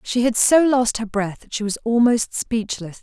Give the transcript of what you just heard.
She had so lost her breath that she was almost speechless.